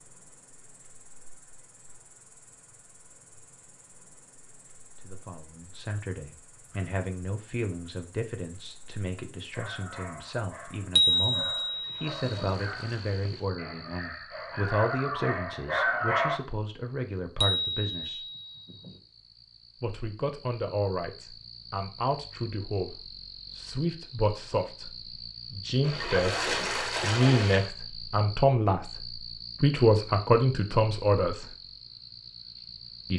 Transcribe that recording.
to the following Saturday, and having no feelings of diffidence to make it distressing to himself even at the moment, he set about it in a very orderly manner, with all the observances which he supposed a regular part of the business. But we got under all right, and out through the hole, swift but soft, Jim first, me next, and Tom last, which was according to Tom's orders.